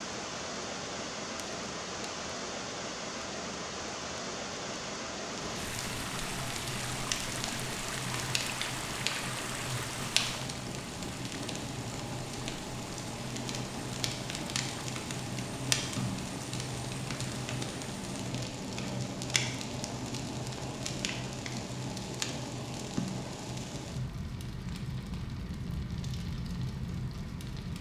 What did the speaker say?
(no speech)